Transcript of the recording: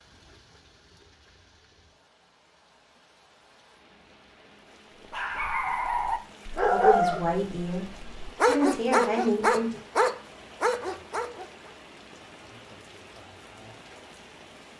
Oh, his white ear. Someone's here. Hi, Nathan.